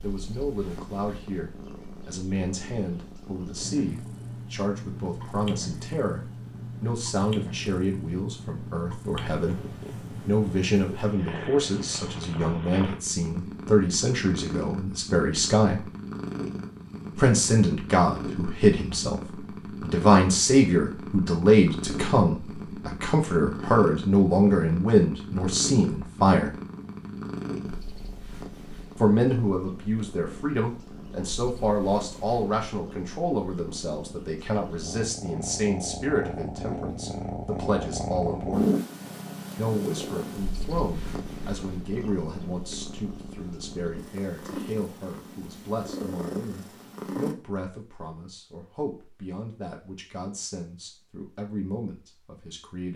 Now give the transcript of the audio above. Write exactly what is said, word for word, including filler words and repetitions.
There was no little cloud here, as a man's hand over the sea, charged with both promise and terror, no sound of chariot wheels from earth or heaven, no vision of heavenly horses such as a young man had seen thirty centuries ago in this very sky. Transcendent God who hid himself, a divine Savior who delayed to come, a comforter heard no longer in wind nor seen in fire. For men who have abused their freedom and so far lost all rational control over themselves that they cannot resist the insane spirit of intemperance, the pledge is all important. No whisper from the throne, as when Gabriel had once stooped through this very air to hail her who was blessed among women. No breath of promise or hope beyond that which God sends through every moment of his created